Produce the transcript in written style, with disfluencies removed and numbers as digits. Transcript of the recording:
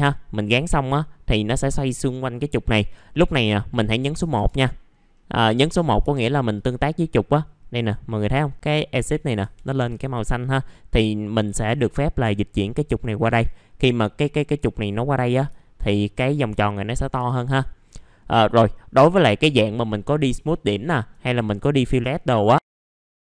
ha. Mình gán xong á thì nó sẽ xoay xung quanh cái trục này. Lúc này mình hãy nhấn số 1 nha. Nhấn số 1 có nghĩa là mình tương tác với trục á. Đây nè, mọi người thấy không? Cái exit này nè, nó lên cái màu xanh ha. Thì mình sẽ được phép là dịch chuyển cái trục này qua đây. Khi mà cái trục này nó qua đây á thì cái vòng tròn này nó sẽ to hơn ha. Rồi, đối với lại cái dạng mà mình có đi smooth điểm nè, hay là mình có đi fillet đồ á,